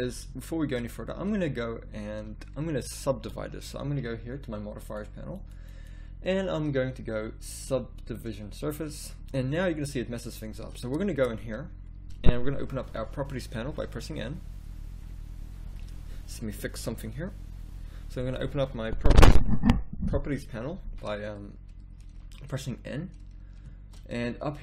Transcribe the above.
Before we go any further, I'm going to go and I'm going to subdivide this. So I'm going to go here to my modifiers panel, and I'm going to go subdivision surface, and now you're going to see it messes things up. So we're going to go in here and we're going to open up our properties panel by pressing N. So let me fix something here. So I'm going to open up my properties panel by pressing N, and up here